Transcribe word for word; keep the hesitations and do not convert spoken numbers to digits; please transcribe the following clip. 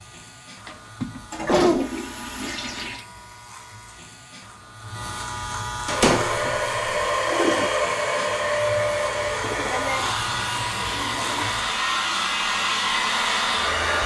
(no speech)